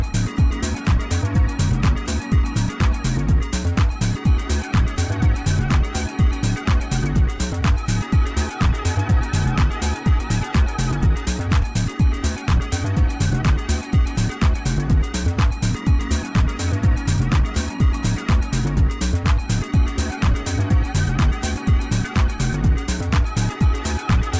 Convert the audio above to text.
(no speech)